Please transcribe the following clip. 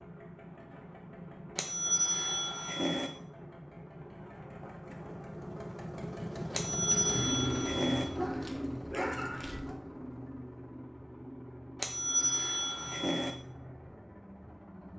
(no speech)